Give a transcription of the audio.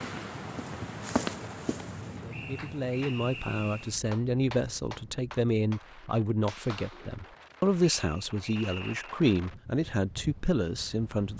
If it lay in my power to send any vessel to take them in, I would not forget them. The floor of this house was a yellowish cream, and it had 2 pillars in front of